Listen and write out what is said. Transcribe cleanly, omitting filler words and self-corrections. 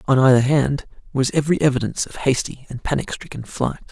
On either hand was every evidence of hasty and panic-stricken flight.